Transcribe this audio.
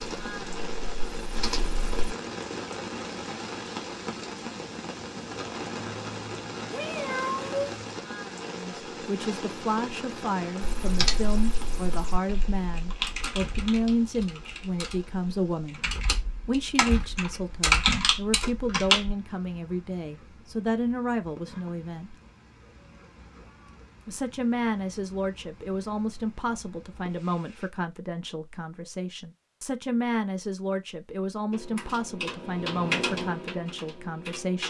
which is the flash of fire from the film or the heart of man, or Pygmalion's image when it becomes a woman. When she reached Mistletoe, there were people going and coming every day, so that an arrival was no event. With such a man as his lordship, it was almost impossible to find a moment for confidential conversation. Such a man as his lordship, it was almost impossible to find a moment for confidential conversation.